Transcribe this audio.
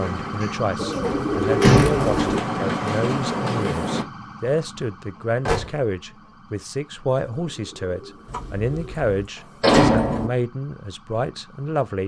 in the trice, and Antonio watched it both nose and ears. There stood the grandest carriage, with 6 white horses to it, and in the carriage sat a maiden as bright and lovely